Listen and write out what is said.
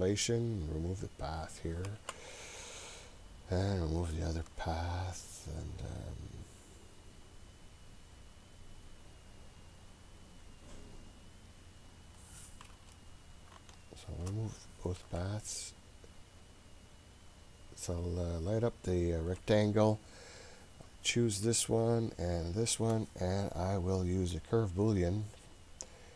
Remove the path here, and remove the other path, and so remove both paths. So I'll light up the rectangle, choose this one, and I will use a curve boolean